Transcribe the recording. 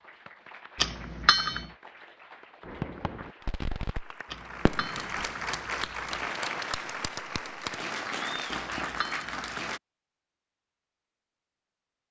(no speech)